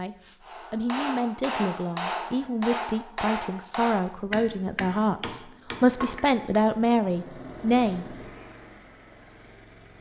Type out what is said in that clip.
life, and he knew men did live long, even with deep biting sorrow corroding at their hearts, must be spent without Mary, nay,